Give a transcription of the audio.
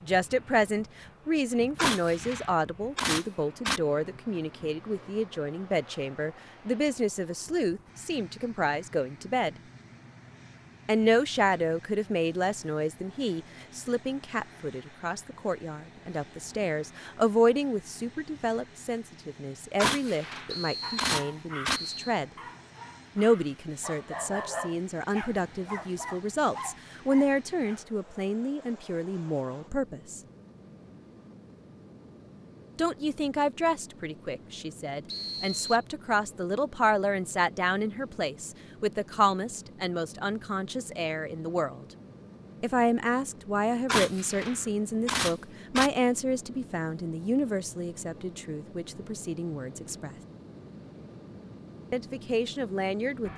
Just at present, reasoning from noises audible through the bolted door that communicated with the adjoining bedchamber, the business of a sleuth seemed to comprise going to bed. And no shadow could have made less noise than he, slipping cat-footed across the courtyard and up the stairs, avoiding with super-developed sensitiveness every lift that might complain beneath his tread. Nobody can assert that such scenes are unproductive of useful results when they are turned to a plainly and purely moral purpose. "Don't you think I've dressed pretty quick?" she said, and swept across the little parlor and sat down in her place with the calmest and most unconscious air in the world. If I am asked why I have written certain scenes in this book, my answer is to be found in the universally accepted truth which the preceding words express. Identification of Lanyard with